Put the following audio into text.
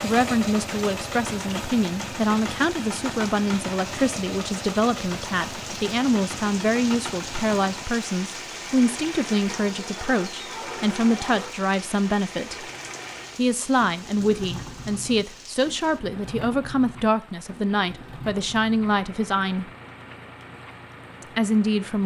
The Reverend Mr. Wood expresses an opinion that on account of the superabundance of electricity which is developed in the cat, the animal is found very useful to paralyzed persons who instinctively encourage its approach, and from the touch derive some benefit. He is sly and witty, and seeth so sharply that he overcometh darkness of the night by the shining light of his eyne. As indeed from